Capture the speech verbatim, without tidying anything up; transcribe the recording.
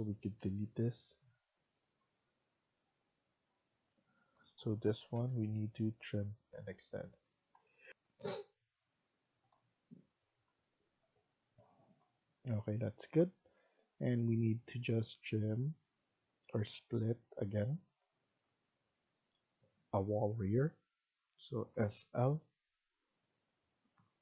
we could delete this. So this one we need to trim and extend. Okay, that's good. And we need to just trim or split again a wall rear. So S L